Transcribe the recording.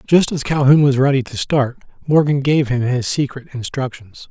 Just as Calhoun was ready to start, Morgan gave him his secret instructions.